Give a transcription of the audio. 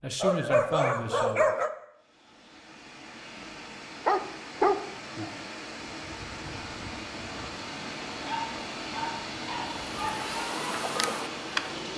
as soon as I found this